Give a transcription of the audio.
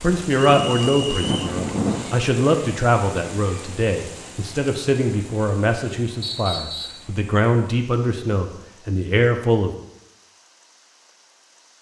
Prince Murat or no Prince Murat, I should love to travel that road today, instead of sitting before a Massachusetts fire, with the ground deep under snow and the air full of